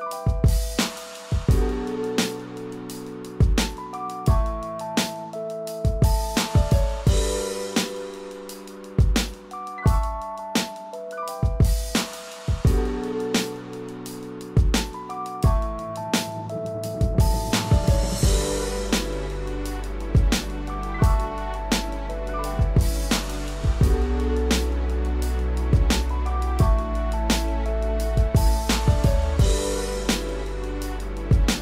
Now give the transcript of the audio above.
(no speech)